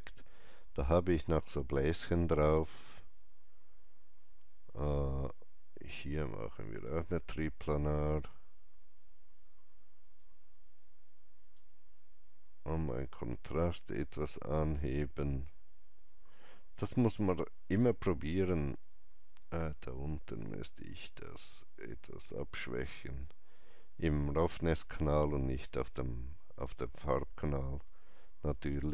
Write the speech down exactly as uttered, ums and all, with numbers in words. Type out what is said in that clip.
Da habe ich noch so Bläschen drauf. Äh, hier machen wir auch eine Triplanar. Um einen Kontrast etwas anheben. Das muss man immer probieren. Ah, da unten müsste ich das etwas abschwächen. Im Roughness-Kanal und nicht auf dem, auf dem Farbkanal. Natürlich.